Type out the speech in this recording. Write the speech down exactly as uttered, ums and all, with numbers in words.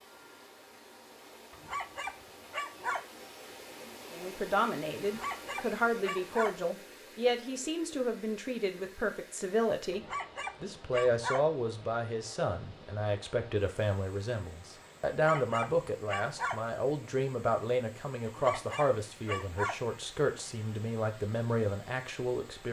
and predominated, could hardly be cordial, yet he seems to have been treated with perfect civility. This play I saw was by his son, and I expected a family resemblance. I got down to my book at last. My old dream about Lena coming across the harvest field in her short skirts seemed to me like the memory of an actual experience.